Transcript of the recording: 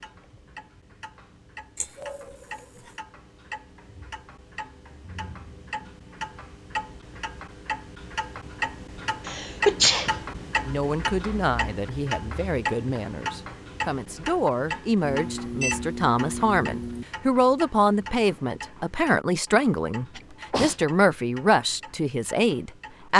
No one could deny that he had very good manners. From its door emerged Mr. Thomas Harmon, who rolled upon the pavement, apparently strangling. Mr. Murphy rushed to his aid.